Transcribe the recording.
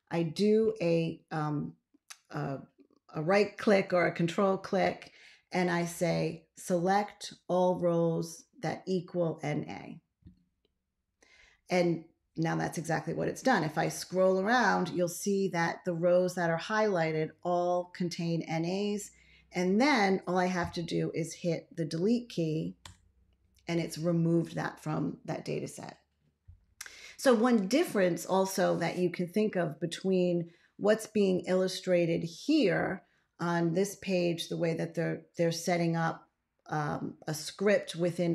I do a right click or a control click, and I say, select all rows that equal NA. And now that's exactly what it's done. If I scroll around, you'll see that the rows that are highlighted all contain NAs. And then all I have to do is hit the delete key, and it's removed that from that data set. So one difference also that you can think of between what's being illustrated here on this page, the way that they're setting up a script within